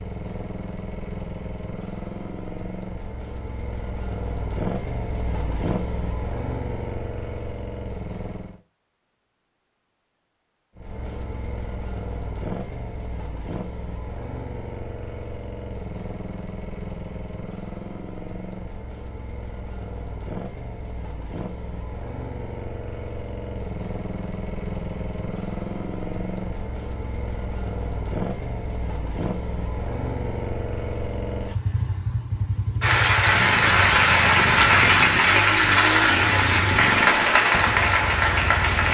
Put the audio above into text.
(no speech)